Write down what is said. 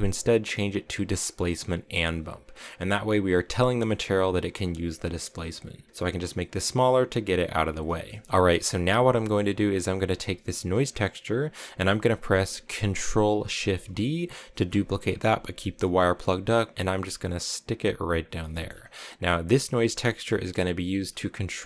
instead change it to displacement and bump. And that way we are telling the material that it can use the displacement. So I can just make this smaller to get it out of the way. Alright, so now what I'm going to do is I'm going to take this noise texture and I'm going to press Ctrl-Shift-D to duplicate that but keep the wire plugged up, and I'm just going to stick it right down there. Now this noise texture is going to be used to control